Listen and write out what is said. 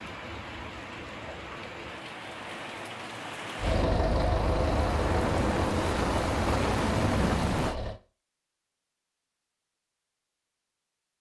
(no speech)